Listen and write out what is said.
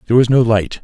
There was no light.